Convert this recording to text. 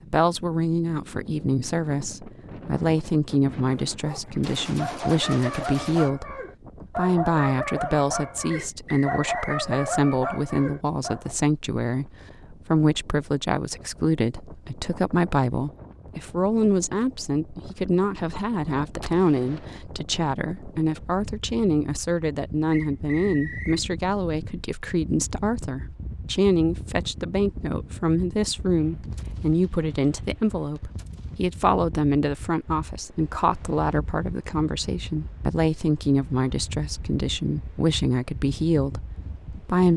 The bells were ringing out for evening service. I lay thinking of my distressed condition, wishing I could be healed. By and by, after the bells had ceased and the worshippers had assembled within the walls of the sanctuary, from which privilege I was excluded, I took up my Bible. If Roland was absent, he could not have had half the town in to chatter, and if Arthur Channing asserted that none had been in, Mr. Galloway could give credence to Arthur. Channing fetched the banknote from this room, and you put it into the envelope. He had followed them into the front office and caught the latter part of the conversation. I lay thinking of my distressed condition, wishing I could be healed. By and